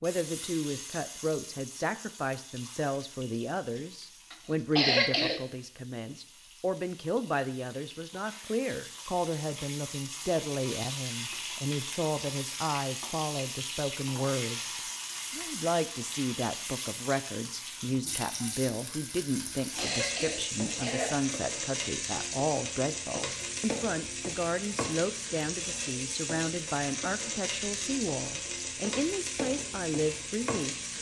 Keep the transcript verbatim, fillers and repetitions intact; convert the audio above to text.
whether the two with cut throats had sacrificed themselves for the others when breathing difficulties commenced, or been killed by the others, was not clear. Calder had been looking steadily at him, and he saw that his eyes followed the spoken words. "I'd like to see that book of records," mused Captain Bill, who didn't think the description of the Sunset Country at all dreadful. In front, the garden sloped down to the sea, surrounded by an architectural seawall. "And in this place I lived three weeks,